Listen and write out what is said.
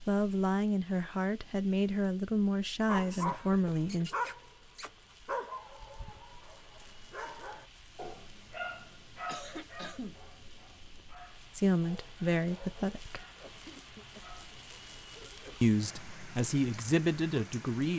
Love lying in her heart had made her a little more shy than formerly. Concealment very pathetic. Used as he exhibited a degree